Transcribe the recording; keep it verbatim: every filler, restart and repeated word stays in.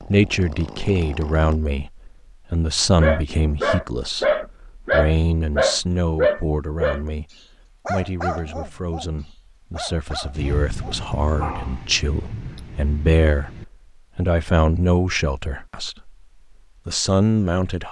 Nature decayed around me, and the sun became heatless. Rain and snow poured around me. Mighty rivers were frozen. The surface of the earth was hard and chill and bare, and I found no shelter. The sun mounted